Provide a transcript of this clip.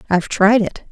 I've tried it.